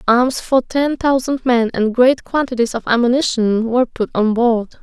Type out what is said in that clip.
Arms for 10,000 men and great quantities of ammunition were put on board.